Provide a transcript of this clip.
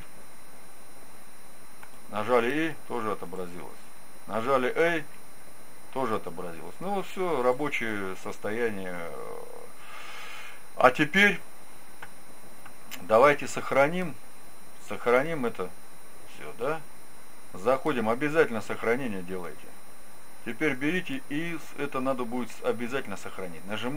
Нажали И, тоже отобразилось. Нажали A, тоже отобразилось. Ну все, рабочее состояние. А теперь давайте сохраним это все, да? Заходим, обязательно сохранение делайте. Теперь берите и это надо будет обязательно сохранить. Нажимаете.